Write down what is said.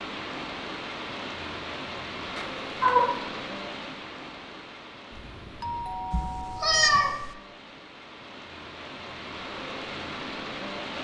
(no speech)